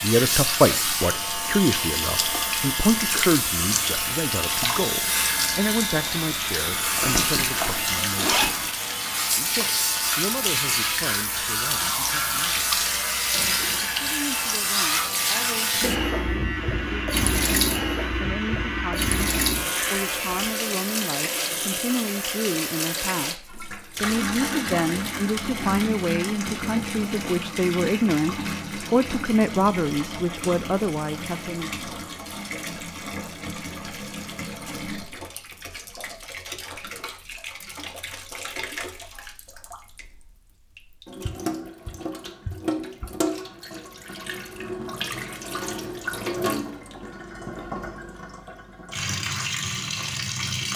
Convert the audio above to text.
We had a tough fight, but curiously enough, a point occurred to me just as I got up to go, and I went back to my chair and settled the question on my own. Yes, your mother has returned to the land because of me. Getting into the land, always for the charm of the Roman life continually grew in their path. They made use of them either to find their way into countries of which they were ignorant, or to commit robberies which would otherwise have been.